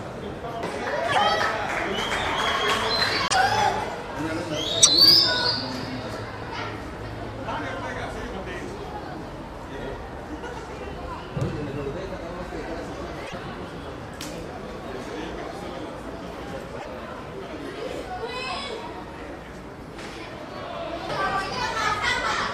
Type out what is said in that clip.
(no speech)